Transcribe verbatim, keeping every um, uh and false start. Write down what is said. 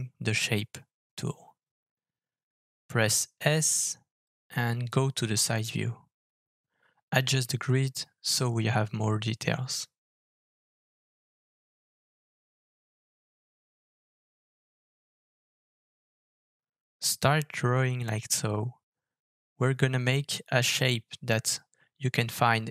the Shape tool. Press S and go to the side view. Adjust the grid so we have more details. Start drawing like so. We're gonna make a shape that you can find